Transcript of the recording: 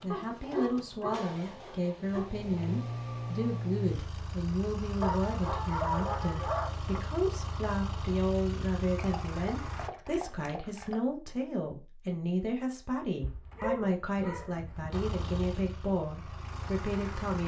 The happy little swallow gave her opinion. Do good, and you'll be rewarded hereafter. Because, laughed the old rabbit gentleman, this kite has no tail, and neither has Spotty. Why, my kite is like Buddy the guinea pig boy, repeated Tommy